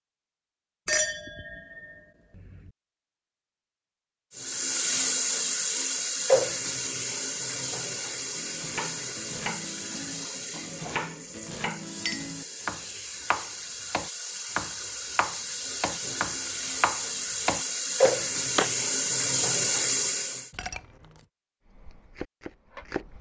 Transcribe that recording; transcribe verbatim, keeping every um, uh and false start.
(no speech)